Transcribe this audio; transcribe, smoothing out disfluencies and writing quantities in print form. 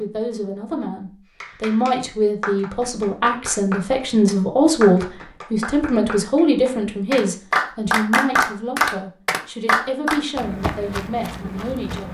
with those of another man. They might, with the possible acts and affections of Oswald, whose temperament was wholly different from his, and who might have loved her, should it ever be shown that they had met and known each other.